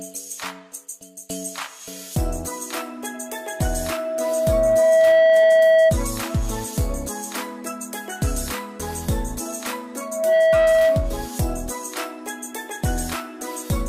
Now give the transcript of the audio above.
(no speech)